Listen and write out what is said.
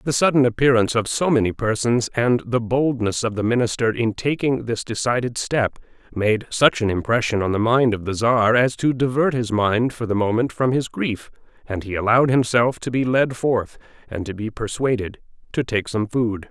The sudden appearance of so many persons and the boldness of the minister in taking this decided step made such an impression on the mind of the Tsar as to divert his mind for the moment from his grief, and he allowed himself to be led forth and to be persuaded to take some food.